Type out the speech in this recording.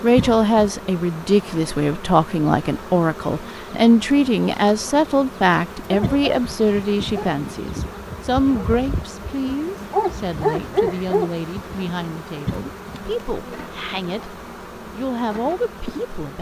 Rachel has a ridiculous way of talking like an oracle and treating as settled fact every absurdity she fancies. "Some grapes, please," said Lake to the young lady behind the table. "People, hang it! You'll have all the people